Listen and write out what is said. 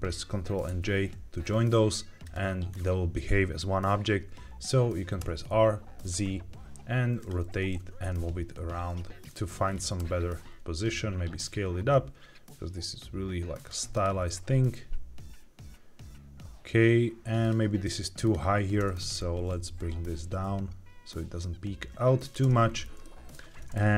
press Ctrl and J to join those, and they will behave as one object. So you can press R, Z, and rotate and move it around to find some better position, maybe scale it up, because this is really like a stylized thing. Okay, and maybe this is too high here, so let's bring this down so it doesn't peek out too much. And